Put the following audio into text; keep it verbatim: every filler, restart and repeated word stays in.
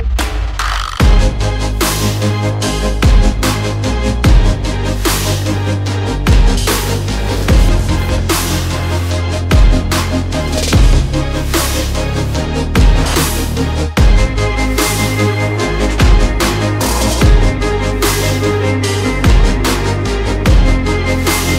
(no speech)